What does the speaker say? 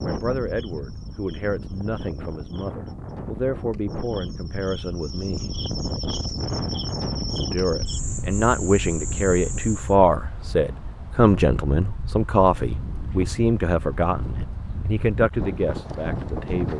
My brother Edward, who inherits nothing from his mother, will therefore be poor in comparison with me. Durrett, and not wishing to carry it too far, said, "Come, gentlemen, some coffee." We seemed to have forgotten it, and he conducted the guests back to the table